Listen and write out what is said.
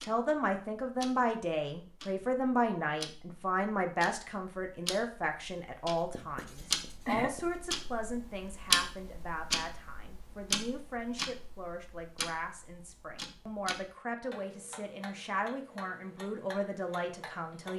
Tell them I think of them by day, pray for them by night, and find my best comfort in their affection at all times. All sorts of pleasant things happened about that time, for the new friendship flourished like grass in spring. No more, but crept away to sit in her shadowy corner and brood over the delight to come, till